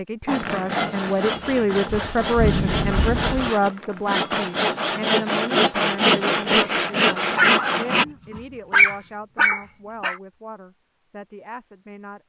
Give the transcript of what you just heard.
Take a toothbrush and wet it freely with this preparation and briskly rub the black paint. And in a moment of time, then immediately wash out the mouth well with water, that the acid may not